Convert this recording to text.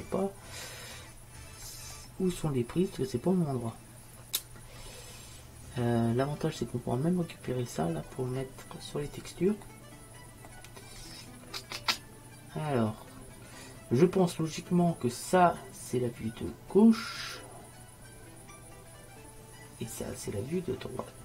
pas où sont les prises, parce que c'est pas mon endroit. L'avantage c'est qu'on pourra même récupérer ça là pour le mettre sur les textures. Alors, je pense logiquement que ça c'est la vue de gauche et ça c'est la vue de droite.